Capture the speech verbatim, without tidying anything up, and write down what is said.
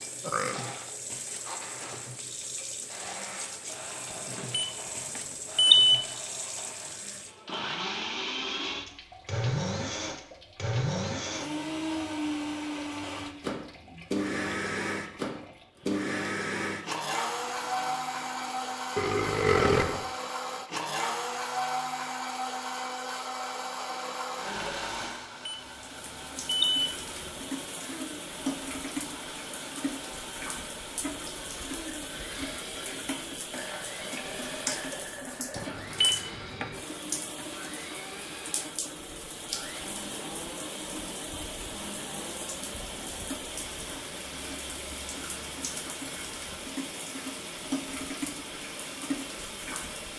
(no speech)